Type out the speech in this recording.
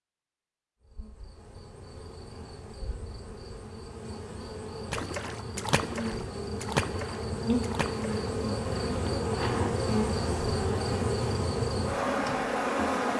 (no speech)